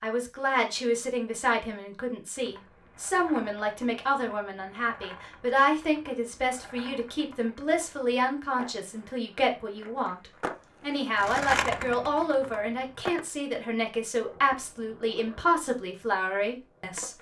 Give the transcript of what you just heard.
I was glad she was sitting beside him and couldn't see. Some women like to make other women unhappy, but I think it is best for you to keep them blissfully unconscious until you get what you want. Anyhow, I like that girl all over, and I can't see that her neck is so absolutely impossibly flowery. Yes.